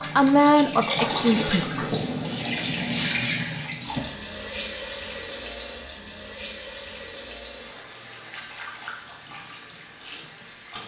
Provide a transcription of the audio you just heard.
A man of excellent principles.